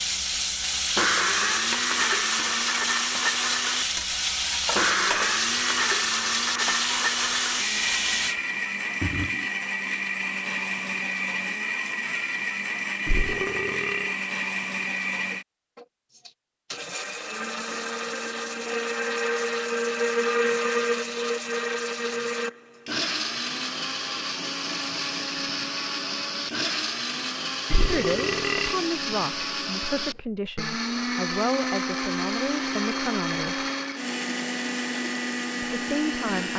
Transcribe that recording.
Here it is, upon this rock, in perfect condition, as well as the thermometer and the chronometer. At the same time,